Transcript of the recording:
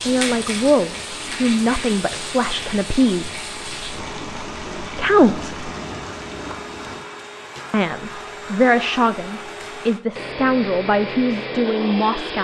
They are like wolves, whom nothing but flesh can appease. Count! I am. Vereshchagin is the scoundrel by whose doing Moscow